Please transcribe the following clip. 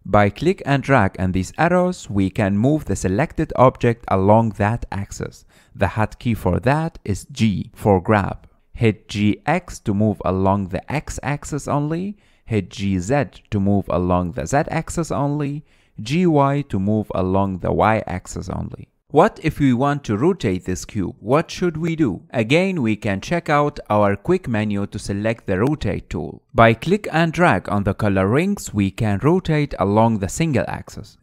By click and drag and these arrows, we can move the selected object along that axis. The hotkey for that is G for grab. Hit GX to move along the X-axis only. Hit GZ to move along the Z-axis only. GY to move along the Y-axis only. What if we want to rotate this cube? What should we do? Again, we can check out our quick menu to select the rotate tool. By click and drag on the color rings, we can rotate along the single axis.